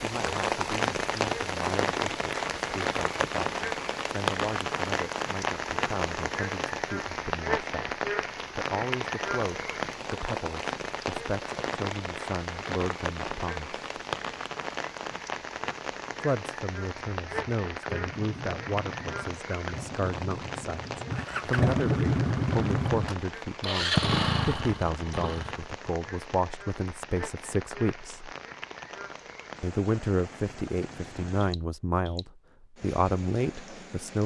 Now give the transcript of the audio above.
You might have to gain speed and mild distance based on the fact, then the largest nuggets might not be found until hundreds of feet have been washed out. But always the float, the pebbles, the specks that shone in the sun lured them with promise. Floods from the eternal snows then moved out watercourses down the scarred mountainsides. From another creek, only 400 feet long, $50,000 worth of gold was washed within the space of 6 weeks. The winter of 58-59 was mild, the autumn late, the snow